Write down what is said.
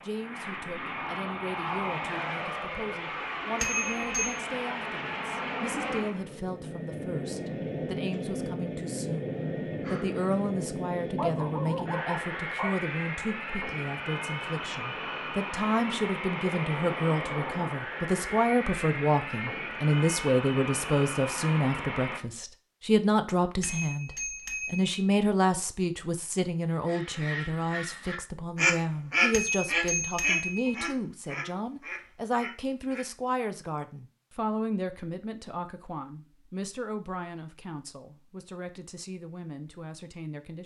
James, who took at any rate a year or two to make his proposal, wanted to be married the next day afterwards. Mrs. Dale had felt from the first that Ames was coming too soon, that the Earl and the Squire together were making an effort to cure the wound too quickly after its infliction, that time should have been given to her girl to recover. But the Squire preferred walking, and in this way they were disposed of soon after breakfast. She had not dropped his hand, and as she made her last speech was sitting in her old chair with her eyes fixed upon the ground. "He has just been talking to me, too," said John, "as I came through the Squire's garden." Following their commitment to Occoquan, Mr. O'Brien of Council was directed to see the women to ascertain their condition.